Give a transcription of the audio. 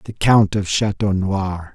The Count of Chateau Noir.